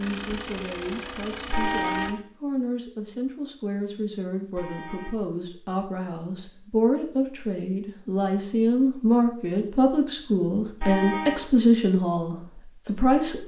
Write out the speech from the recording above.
du Soleil helps design corners of central squares reserved for the proposed Opera House, Board of Trade, Lyceum, Market, public schools, and Exposition Hall. The price